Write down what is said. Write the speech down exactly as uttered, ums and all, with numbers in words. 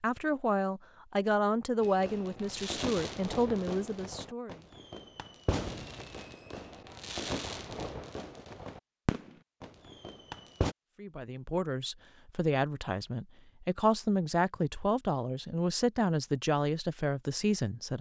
After a while, I got onto the wagon with Mister Stewart and told him Elizabeth's story. Free by the importers for the advertisement. It cost them exactly twelve dollars and was set down as the jolliest affair of the season, said